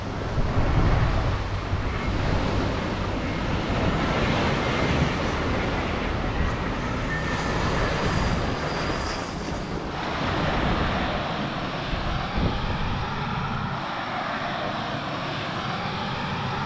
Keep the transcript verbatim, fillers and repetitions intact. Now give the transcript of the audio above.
(no speech)